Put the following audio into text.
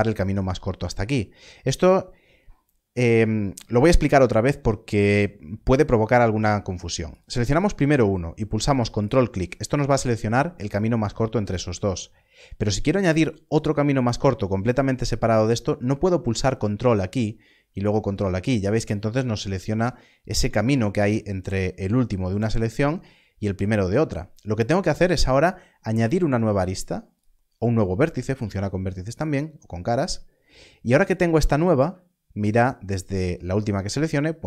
el camino más corto hasta aquí. Esto lo voy a explicar otra vez porque puede provocar alguna confusión. Seleccionamos primero uno y pulsamos control clic. Esto nos va a seleccionar el camino más corto entre esos dos. Pero si quiero añadir otro camino más corto completamente separado de esto, no puedo pulsar control aquí y luego control aquí. Ya veis que entonces nos selecciona ese camino que hay entre el último de una selección y el primero de otra. Lo que tengo que hacer es ahora añadir una nueva arista o un nuevo vértice, funciona con vértices también, o con caras. Y ahora que tengo esta nueva, mira desde la última que seleccione,